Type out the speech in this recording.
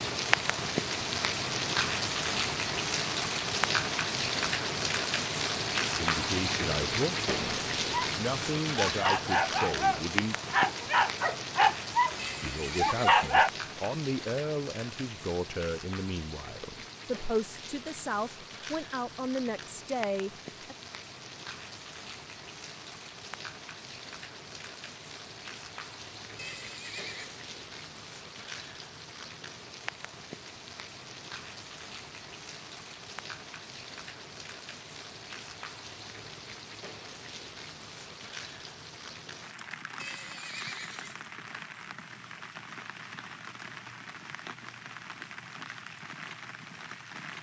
Syndicated outlook. Nothing that I could say would or without me, on the Earl and his daughter in the meanwhile. The post to the south went out on the next day.